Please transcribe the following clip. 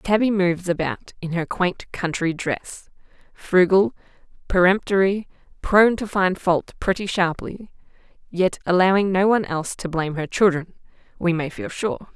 Tabby moves about in her quaint country dress, frugal, peremptory, prone to find fault pretty sharply, yet allowing no one else to blame her children, we may feel sure.